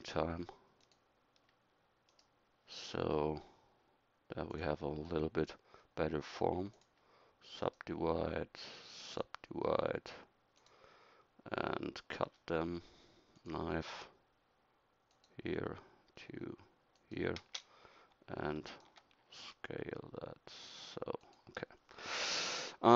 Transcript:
time. So that we have a little bit better form. Subdivide, subdivide, and cut them. Knife here to here, and scale that. So okay.